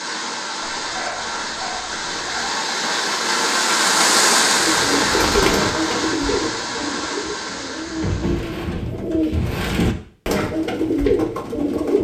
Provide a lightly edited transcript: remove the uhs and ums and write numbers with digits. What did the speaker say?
(no speech)